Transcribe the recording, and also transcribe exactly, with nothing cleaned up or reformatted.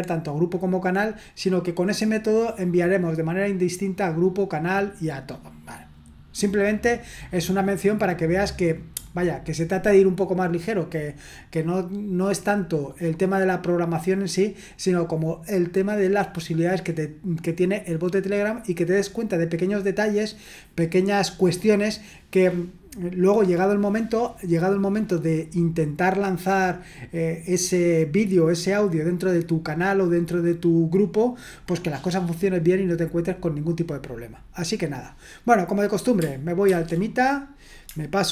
tanto a grupo como canal, sino que con ese método enviaremos de manera indistinta a grupo, canal y a todo. Vale. Simplemente es una mención para que veas que, vaya, que se trata de ir un poco más ligero, que, que no, no es tanto el tema de la programación en sí, sino como el tema de las posibilidades que, te, que tiene el bot de Telegram, y que te des cuenta de pequeños detalles, pequeñas cuestiones que luego, llegado el momento, llegado el momento de intentar lanzar eh, ese vídeo, ese audio dentro de tu canal o dentro de tu grupo, pues que las cosas funcionen bien y no te encuentres con ningún tipo de problema. Así que nada. Bueno, como de costumbre, me voy al temita, me paso